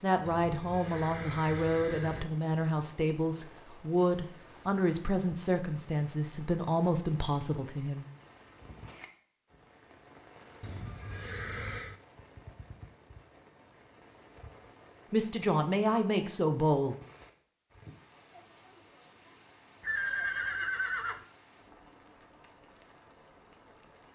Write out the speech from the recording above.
That ride home along the high road and up to the Manor House stables would, under his present circumstances, have been almost impossible to him. Mr. John, may I make so bold?